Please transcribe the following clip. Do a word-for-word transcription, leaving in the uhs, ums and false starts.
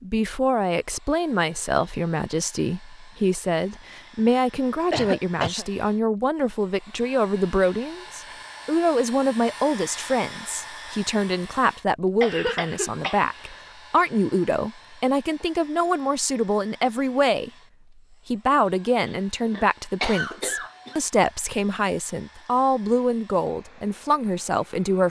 "Before I explain myself, Your Majesty," he said, "may I congratulate Your Majesty on your wonderful victory over the Brodians?" "Uro is one of my oldest friends." He turned and clapped that bewildered highness on the back. "Aren't you, Udo? And I can think of no one more suitable in every way." He bowed again and turned back to the prince. The steps came Hyacinth, all blue and gold, and flung herself into her